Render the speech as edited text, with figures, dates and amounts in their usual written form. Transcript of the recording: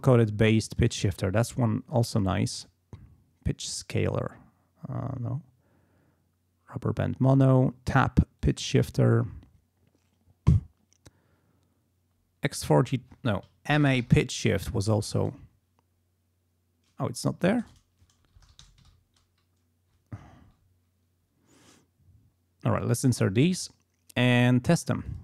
coded based pitch shifter. That's one also nice. Pitch scaler. No. Rubber band mono. Tap pitch shifter. X40. No. MA pitch shift was also. Oh, it's not there? All right, let's insert these and test them.